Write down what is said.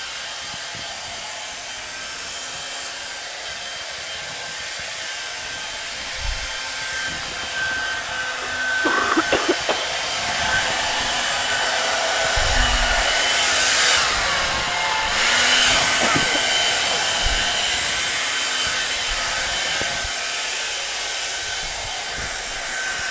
(no speech)